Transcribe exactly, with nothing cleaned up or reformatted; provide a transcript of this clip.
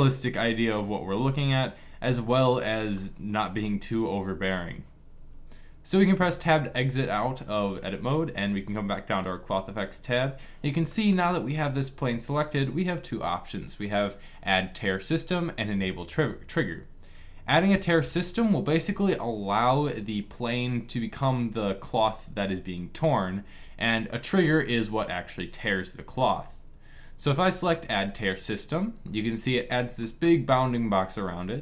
realistic idea of what we're looking at, as well as not being too overbearing. So we can press tab to exit out of edit mode, and we can come back down to our cloth effects tab. You can see now that we have this plane selected, we have two options. We have add tear system and enable tri trigger. Adding a tear system will basically allow the plane to become the cloth that is being torn, and a trigger is what actually tears the cloth. So if I select add tear system, you can see it adds this big bounding box around it.